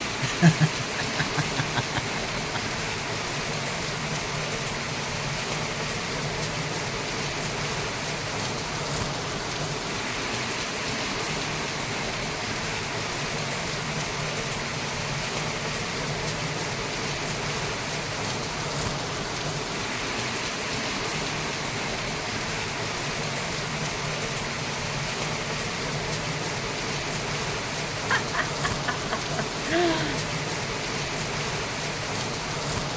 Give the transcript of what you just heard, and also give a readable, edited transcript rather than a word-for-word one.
(no speech)